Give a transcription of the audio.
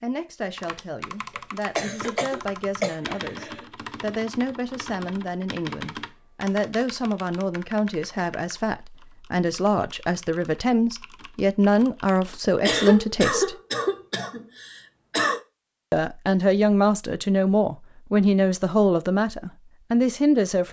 And next I shall tell you that it is observed by Gesner and others that there is no better salmon than in England, and that though some of our northern counties have as fat and as large as the river Thames, yet none are of so excellent a taste. And her young master to know more, when he knows the whole of the matter, and this hinders her